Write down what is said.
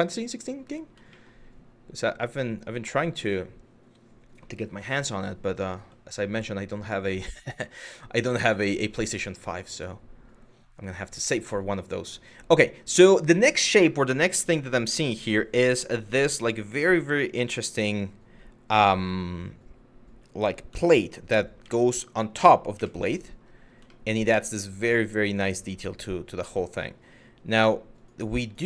Fantasy 16 game. So I've been trying to get my hands on it, but as I mentioned, I don't have a a PlayStation 5, so I'm gonna have to save for one of those. Okay, so the next shape or the next thing that I'm seeing here is this like very interesting like plate that goes on top of the blade, and it adds this very nice detail to the whole thing. Now we do